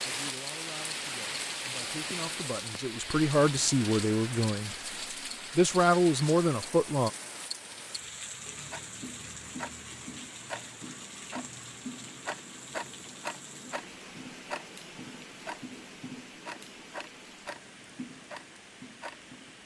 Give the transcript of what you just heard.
Taking off the buttons, it was pretty hard to see where they were going. This rattle was more than a foot long.